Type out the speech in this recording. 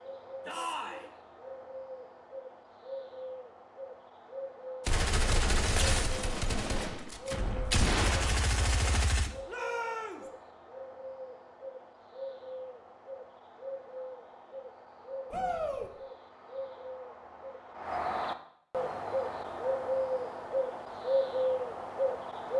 Die!